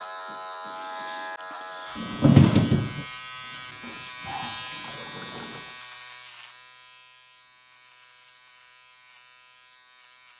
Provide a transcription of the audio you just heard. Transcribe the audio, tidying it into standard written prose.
(no speech)